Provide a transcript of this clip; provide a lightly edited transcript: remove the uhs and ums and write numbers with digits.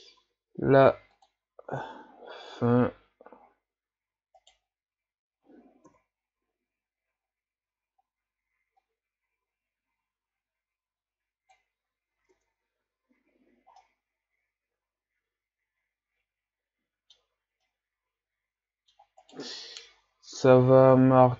la fin ça va marquer